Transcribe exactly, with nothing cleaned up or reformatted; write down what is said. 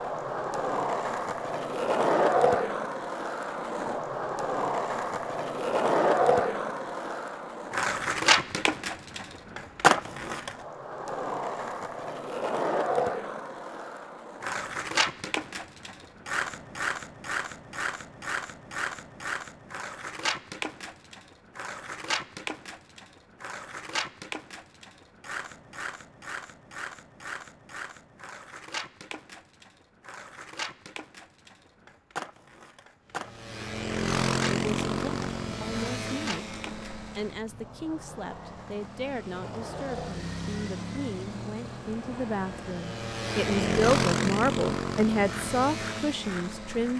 And as the king slept, they dared not disturb him, and the queen went into the bathroom. It was built of marble and had soft cushions trimmed